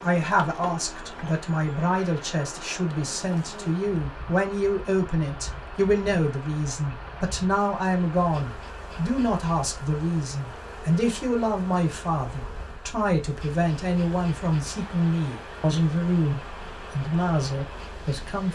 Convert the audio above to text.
I have asked that my bridal chest should be sent to you. When you open it, you will know the reason. But now I am gone. Do not ask the reason. And if you love my father, try to prevent anyone from seeking me. I was in the room, and Maser has come